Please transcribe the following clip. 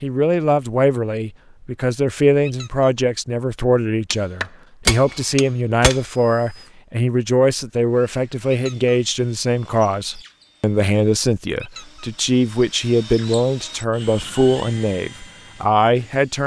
He really loved Waverley because their feelings and projects never thwarted each other. He hoped to see him united with Flora, and he rejoiced that they were effectively engaged in the same cause, in the hand of Cynthia, to achieve which he had been willing to turn both fool and knave. I had turned